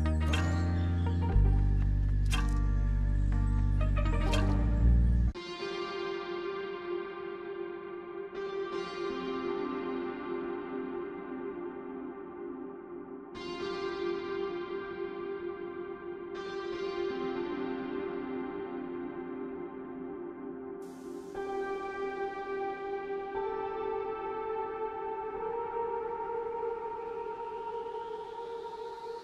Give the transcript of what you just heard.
(no speech)